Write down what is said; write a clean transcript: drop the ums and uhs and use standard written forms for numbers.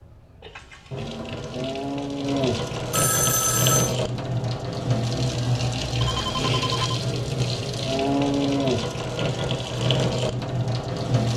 (no speech)